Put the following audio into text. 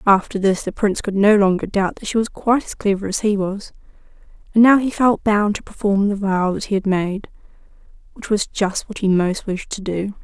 After this, the prince could no longer doubt that she was quite as clever as he was, and now he felt bound to perform the vow that he had made, which was just what he most wished to do.